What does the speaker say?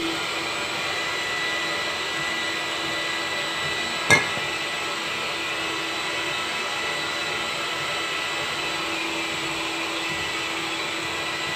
(no speech)